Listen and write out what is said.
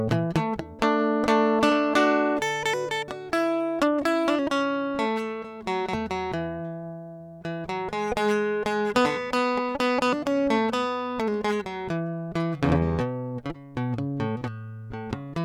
(no speech)